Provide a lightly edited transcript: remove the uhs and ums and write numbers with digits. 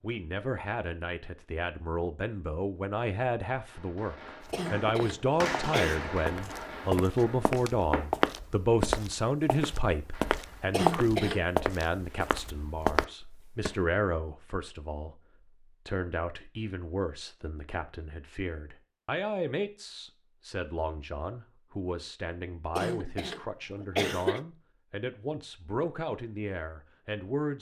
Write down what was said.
We never had a night at the Admiral Benbow when I had half the work, and I was dog-tired when, a little before dawn, the boatswain sounded his pipe, and the crew began to man the capstan bars. Mr. Arrow, first of all, turned out even worse than the captain had feared. "Aye, aye, mates," said Long John, who was standing by with his crutch under his arm, and at once broke out in the air, and words